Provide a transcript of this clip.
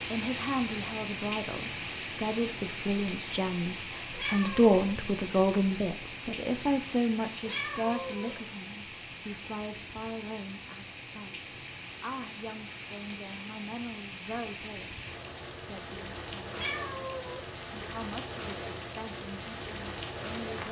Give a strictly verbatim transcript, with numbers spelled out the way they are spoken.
In his hand he held a bridle, studded with brilliant gems, and adorned with a golden bit. But if I so much as stir to look at him, he flies far away out of sight. "Ah, young stranger, my memory is very good," said he, smiling. "And how much of it is spent in teaching stranger's